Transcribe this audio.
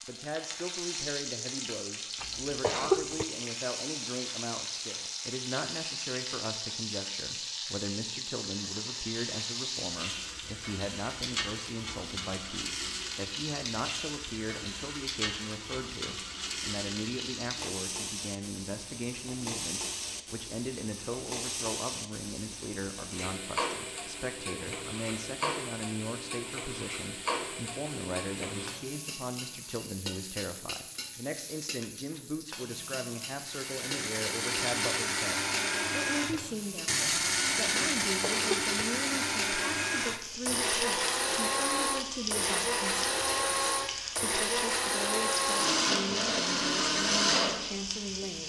but Tad skillfully parried the heavy blows, delivered awkwardly and without any great amount of skill. It is not necessary for us to conjecture whether Mr. Tilden would have appeared as the reformer if he had not been grossly insulted by Pease, that he had not so appeared until the occasion referred to, and that immediately afterwards he began the investigation and movement, which ended in the total overthrow of the ring and its leader, are beyond question. Spectator, a man seconded on a New York State for position, informed the writer that he gazed upon Mr. Tilden, who was terrified. The next instant, Jim's boots were describing a half-circle in the air over Tad Butler's head. It may be seen, therefore, that my duty has been merely to pass the book through the text conformably to the above instructions. To purchase various books in Chancery Lane,